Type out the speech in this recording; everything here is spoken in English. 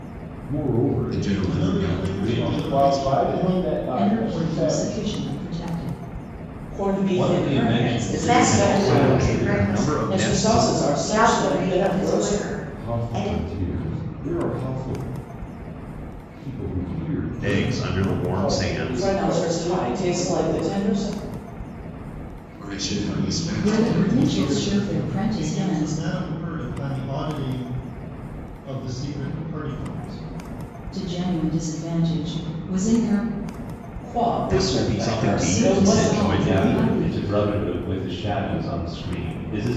Moreover, the general sufficiently protected. One of the amendments is the number of its resources are such that we have closer. There are hostile people who hear eggs under the warm sands. Right now, it's high. It tastes like the tenders. Where the images show the apprentice hands. Now heard of the auditing of the secret party funds. To genuine disadvantage was in her quad. This would be something to use to join with the shadows on the screen.